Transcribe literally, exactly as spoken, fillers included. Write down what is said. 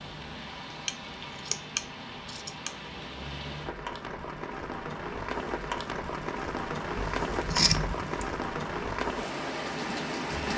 (no speech)